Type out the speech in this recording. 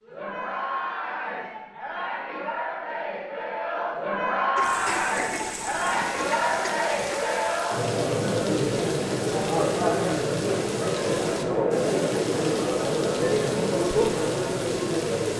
(no speech)